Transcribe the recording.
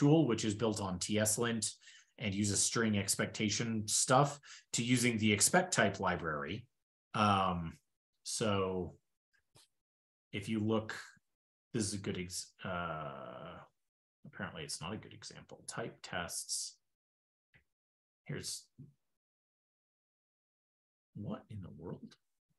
tool, which is built on TSLint and uses string expectation stuff, to using the expect type library. So if you look, this is a good, apparently it's not a good example. Type tests. Here's, what in the world?